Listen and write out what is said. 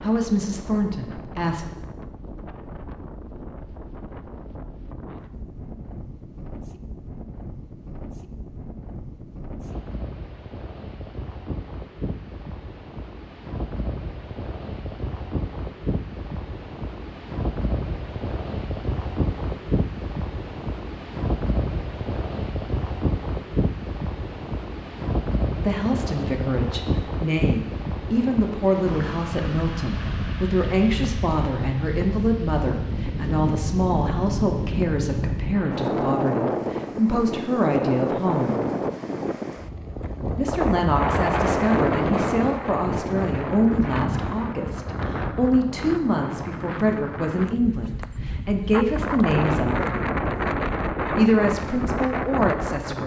How is Mrs. Thornton? Ask. The Helston Vicarage, nay, even the poor little house at Milton, with her anxious father and her invalid mother, and all the small household cares of comparative poverty, composed her idea of home. Mr. Lennox has discovered that he sailed for Australia only last August, only 2 months before Frederick was in England, and gave us the names of either as principal or accessory